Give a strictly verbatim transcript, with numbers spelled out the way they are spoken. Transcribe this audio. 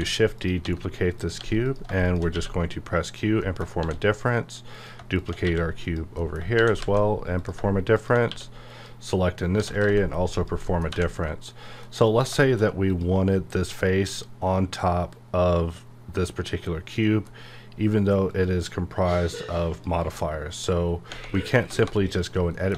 Shift D, duplicate this cube, and we're just going to press Q and perform a difference. Duplicate our cube over here as well and perform a difference. Select in this area and also perform a difference. So let's say that we wanted this face on top of this particular cube, even though it is comprised of modifiers. So we can't simply just go and edit